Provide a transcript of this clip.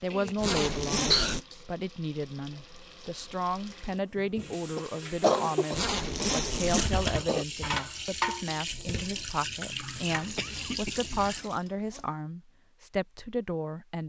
There was no label on it, but it needed none. The strong, penetrating odor of bitter almond was telltale evidence enough. He slipped his mask into his pocket, and, with the parcel under his arm, stepped to the door and